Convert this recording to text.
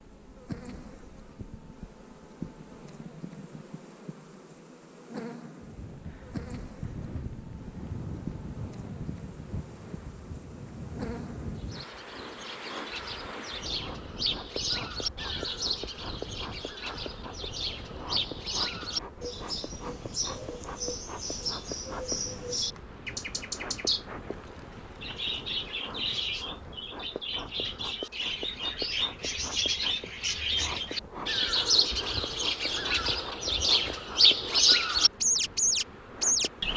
(no speech)